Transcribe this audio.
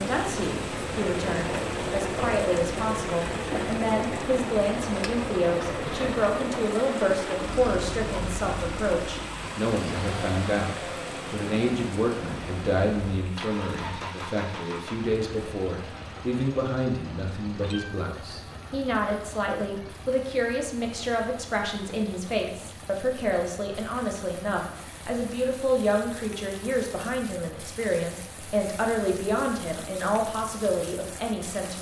Dusty, he returned, as quietly as possible, and then, his glance meeting Theo's, she broke into a little burst of horror-stricken self-reproach. No one would have found out, but an aged workman had died in the infirmary of the factory a few days before, leaving behind him nothing but his blouse. He nodded slightly, with a curious mixture of expressions in his face, but for carelessly and honestly enough, as a beautiful young creature years behind him in experience, and utterly beyond him in all possibility of any sense